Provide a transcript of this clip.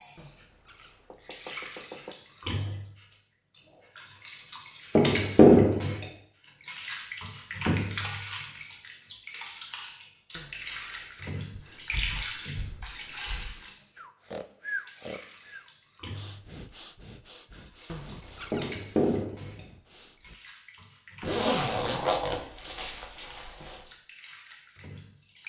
(no speech)